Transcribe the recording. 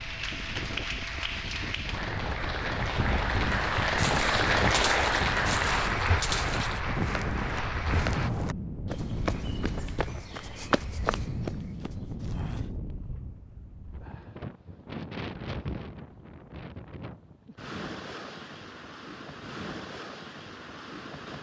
(no speech)